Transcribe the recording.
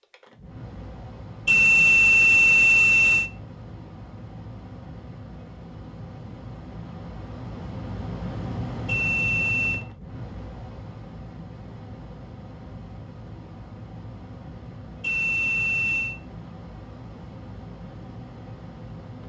(no speech)